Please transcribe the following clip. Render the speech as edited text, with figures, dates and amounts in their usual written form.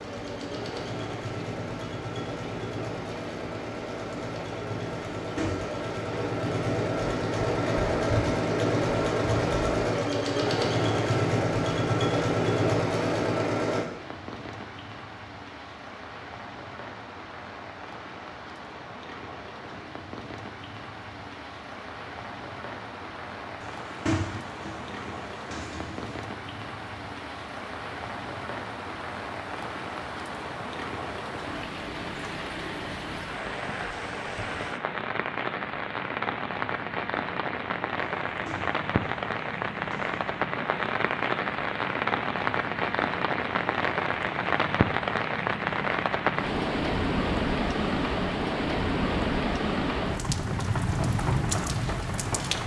(no speech)